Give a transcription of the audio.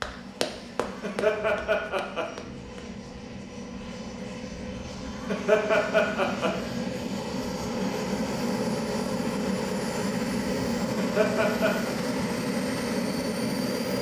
(no speech)